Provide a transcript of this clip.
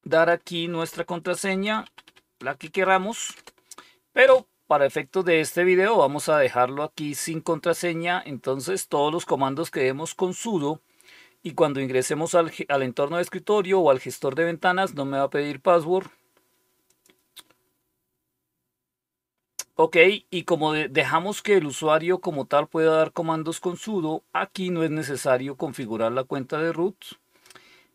dar aquí nuestra contraseña, la que queramos, pero para efectos de este video vamos a dejarlo aquí sin contraseña. Entonces todos los comandos que demos con sudo, y cuando ingresemos al entorno de escritorio o al gestor de ventanas no me va a pedir password. Ok, y como dejamos que el usuario como tal pueda dar comandos con sudo, aquí no es necesario configurar la cuenta de root.